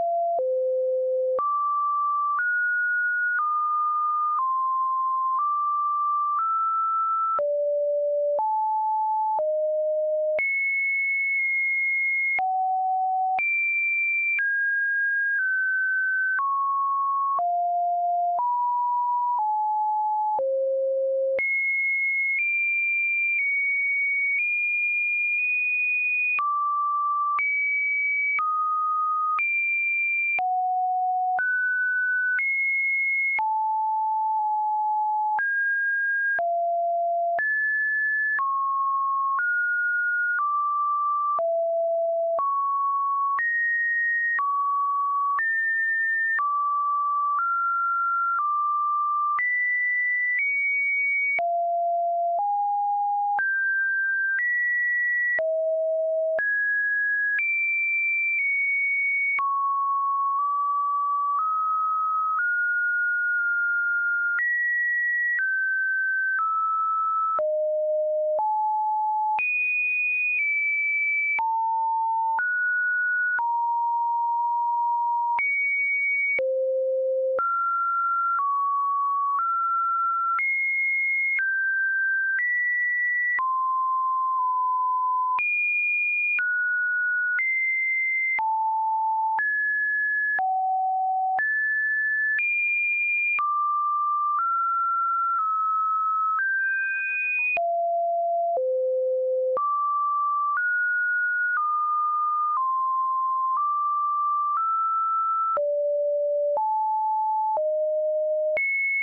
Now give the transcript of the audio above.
(no speech)